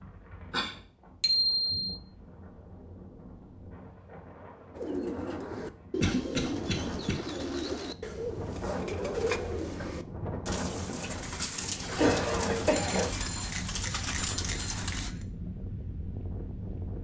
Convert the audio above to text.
(no speech)